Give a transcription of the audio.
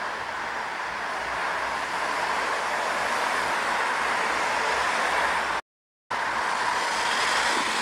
(no speech)